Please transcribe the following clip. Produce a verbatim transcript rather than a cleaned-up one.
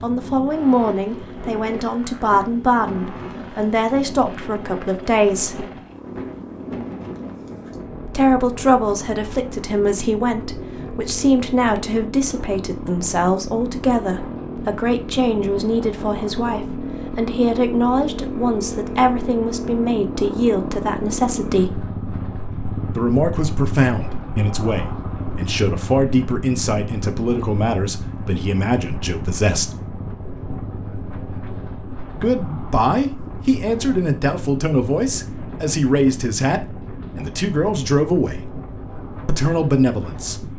On the following morning they went on to Baden-Baden, and there they stopped for a couple of days. Terrible troubles had afflicted him as he went, which seemed now to have dissipated themselves altogether. A great change was needed for his wife, and he had acknowledged at once that everything must be made to yield to that necessity. The remark was profound in its way, and showed a far deeper insight into political matters than he imagined Joe possessed. "Good-bye," he answered in a doubtful tone of voice, as he raised his hat, and the two girls drove away. Paternal benevolence,